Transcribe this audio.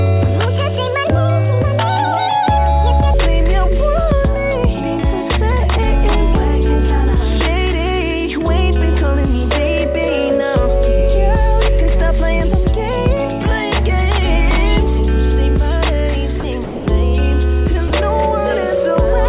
(no speech)